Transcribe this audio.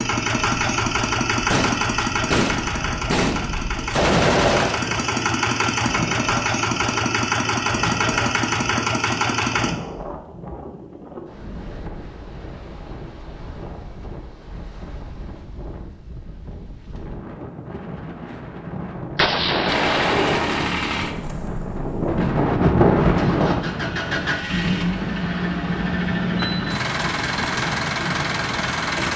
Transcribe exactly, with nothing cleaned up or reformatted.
(no speech)